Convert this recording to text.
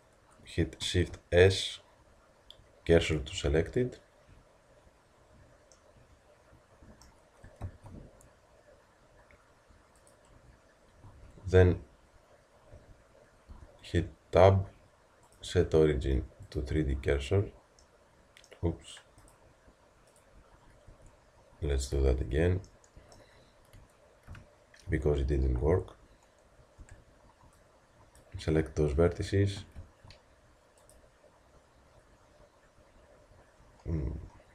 hit Shift S, cursor to selected. Then hit Tab, set origin to 3D cursor. Oops. Let's do that again, because it didn't work. Select those vertices.